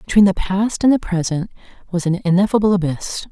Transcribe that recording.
Between the past and the present was an ineffable abyss.